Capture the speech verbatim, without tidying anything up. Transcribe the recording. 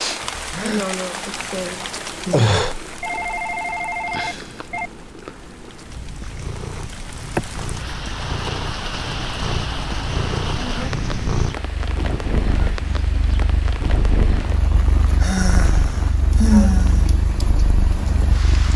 No, no, it's good.